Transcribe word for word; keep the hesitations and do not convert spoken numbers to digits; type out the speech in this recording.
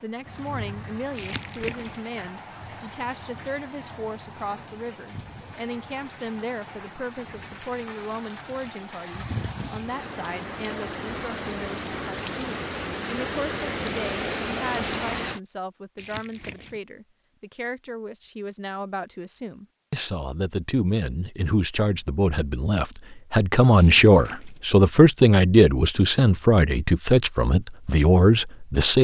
The next morning, Emilius, who was in command, detached a third of his force across the river, and encamped them there for the purpose of supporting the Roman foraging parties on that side and of interrupting those of Carthagena. In the course of the day, he had provided himself with the garments of a trader, the character which he was now about to assume. I saw that the two men, in whose charge the boat had been left, had come on shore, so the first thing I did was to send Friday to fetch from it the oars, the sail,